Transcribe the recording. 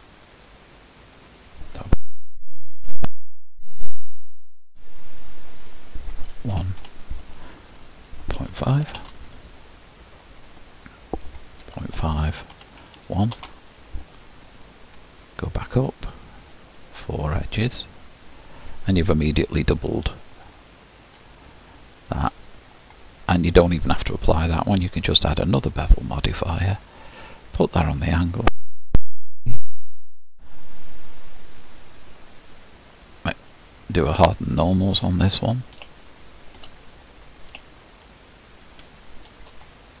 .5, 1, go back up 4 edges, and you've immediately doubled that, and you don't even have to apply that one. You can just add another bevel modifier, put that on the angle, do a hardened normals on this one,